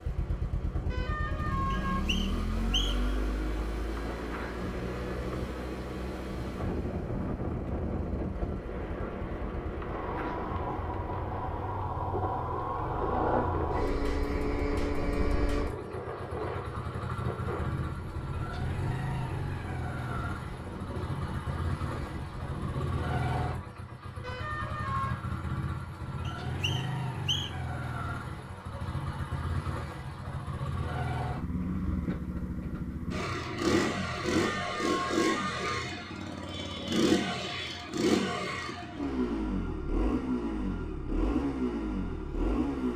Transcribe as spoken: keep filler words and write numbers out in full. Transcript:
(no speech)